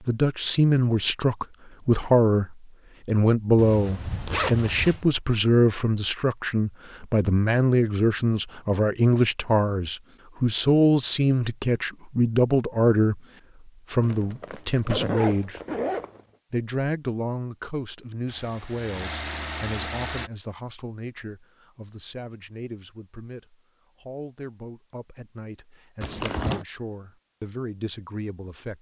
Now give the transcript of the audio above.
The Dutch seamen were struck with horror and went below, and the ship was preserved from destruction by the manly exertions of our English tars, whose souls seemed to catch redoubled ardor from the tempest's rage. They dragged along the coast of New South Wales, and as often as the hostile nature of the savage natives would permit, hauled their boat up at night and stepped on shore. A very disagreeable effect